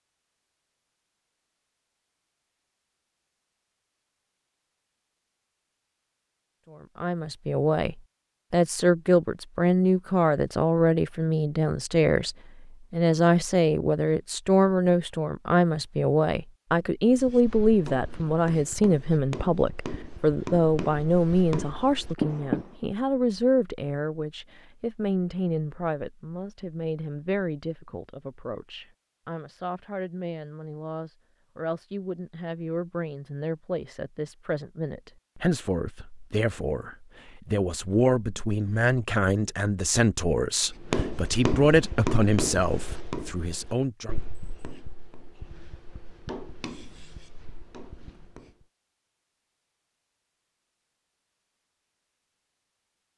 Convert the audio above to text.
I must be away. That's Sir Gilbert's brand new car that's all ready for me down the stairs. And as I say, whether it's storm or no storm, I must be away. I could easily believe that from what I had seen of him in public, for though by no means a harsh-looking man, he had a reserved air which, if maintained in private, must have made him very difficult of approach. I'm a soft-hearted man, Moneylaws, or else you wouldn't have your brains in their place at this present minute. Henceforth, therefore, there was war between mankind and the centaurs, but he brought it upon himself through his own drunk.